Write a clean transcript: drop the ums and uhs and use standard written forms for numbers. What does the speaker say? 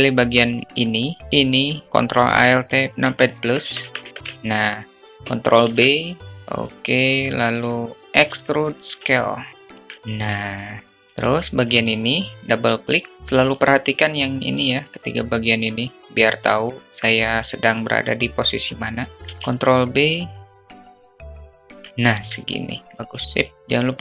pilih bagian ini Ctrl Alt numpad plus. Nah, Ctrl B, oke, lalu extrude scale. Nah, terus bagian ini double klik. Selalu perhatikan yang ini ya, ketiga bagian ini, biar tahu saya sedang berada di posisi mana. Ctrl B. Nah, segini bagus, sip. Jangan lupa